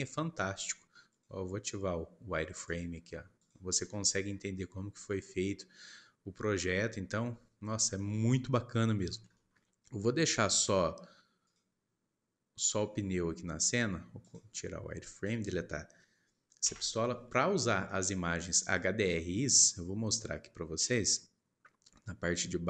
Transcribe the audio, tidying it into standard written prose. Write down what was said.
fantástico. Ó, eu vou ativar o wireframe aqui, ó. Você consegue entender como que foi feito o projeto. Então, nossa, é muito bacana mesmo. Eu vou deixar só o pneu aqui na cena. Vou tirar o wireframe, deletar essa pistola. Para usar as imagens HDRIs, eu vou mostrar aqui para vocês. Na parte de